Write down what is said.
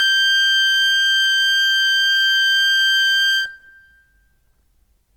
(no speech)